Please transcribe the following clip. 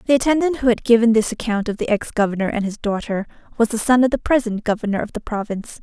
The attendant who had given this account of the ex-governor and his daughter was the son of the present governor of the province.